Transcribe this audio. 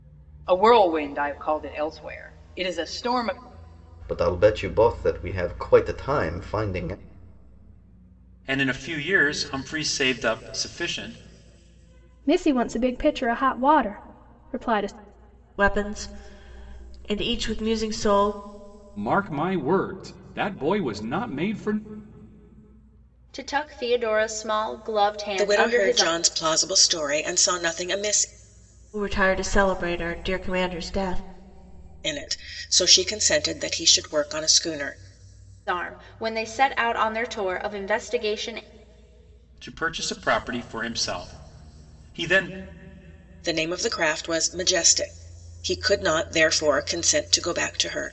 A whirlwind, I have called it elsewhere. It is a storm of... But I'll bet you both that we have quite a time finding it. And in a few years, Humphrey saved up sufficient... Missy wants a big pitcher of hot water, replied a... Weapons, and each with musing soul. Mark my words, that boy was not made for... To tuck Theodora's small, gloved hand... The widow heard John's plausible story and saw nothing amiss... We retired to celebrate our dear commander's death. In it, so she consented that he should work on a schooner. Arm, when they set out on their tour of investigation... To purchase a property for himself. He then... The name of the craft was Majestic. He could not, therefore, consent to go back to her.